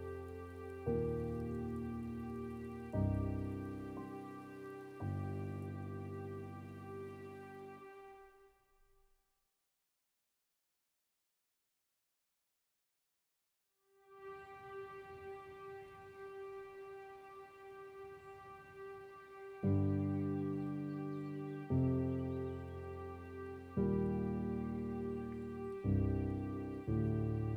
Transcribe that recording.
(no speech)